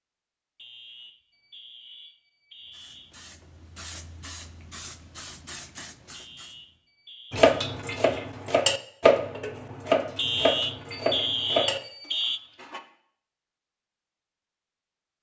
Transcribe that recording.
(no speech)